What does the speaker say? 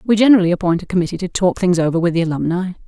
We generally appoint a committee to talk things over with the alumni.